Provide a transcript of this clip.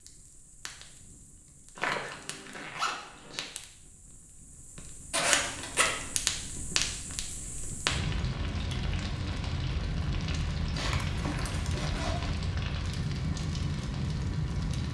(no speech)